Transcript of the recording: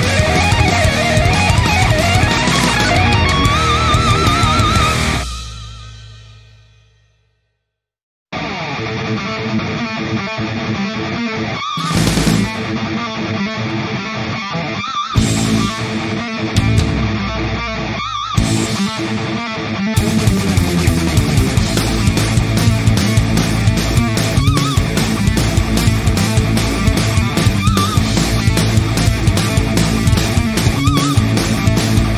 (no speech)